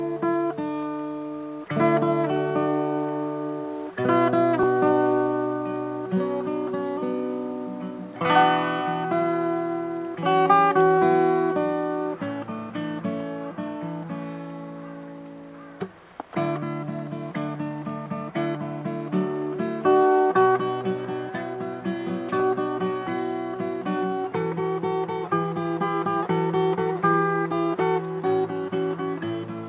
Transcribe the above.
(no speech)